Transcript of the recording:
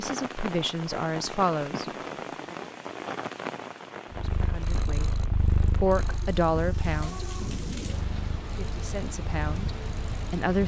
Basis of conditions are as follows: per hundredweight, pork $1 a pound, 50 cents a pound, and other